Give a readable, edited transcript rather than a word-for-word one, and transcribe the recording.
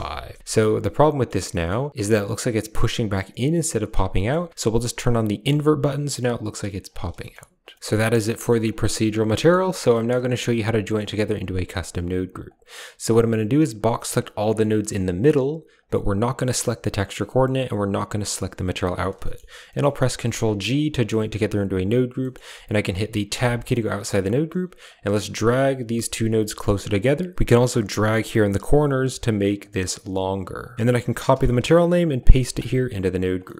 5. So the problem with this now is that it looks like it's pushing back in instead of popping out. So we'll just turn on the invert button. So now it looks like it's popping out. So that is it for the procedural material. So I'm now going to show you how to join it together into a custom node group. So what I'm going to do is box select all the nodes in the middle, but we're not going to select the texture coordinate and we're not going to select the material output. And I'll press Ctrl G to join it together into a node group, and I can hit the tab key to go outside the node group, and let's drag these two nodes closer together. We can also drag here in the corners to make this longer. And then I can copy the material name and paste it here into the node group.